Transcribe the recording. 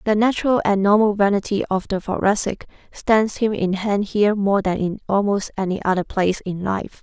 The natural and normal vanity of the thoracic stands him in hand here more than in almost any other place in life.